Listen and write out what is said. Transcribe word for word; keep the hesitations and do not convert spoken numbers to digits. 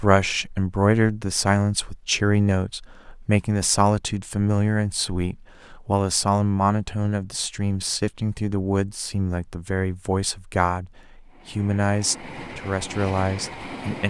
brush embroidered the silence with cheery notes, making the solitude familiar and sweet, while the solemn monotone of the stream sifting through the woods seemed like the very voice of God, humanized, terrestrialized, and